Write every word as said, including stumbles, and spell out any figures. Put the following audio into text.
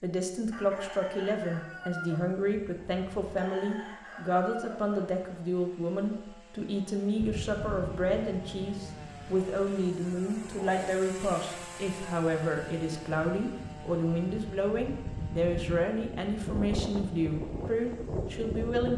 A distant clock struck eleven as the hungry but thankful family gathered upon the deck of the old woman to eat a meager supper of bread and cheese with only the moon to light their repast. If, however, it is cloudy or the wind is blowing, there is rarely any formation of dew. Crew should be willing